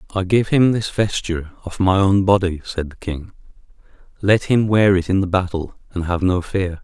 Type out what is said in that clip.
"I give him this vesture of my own body," said the king. "Let him wear it in the battle, and have no fear."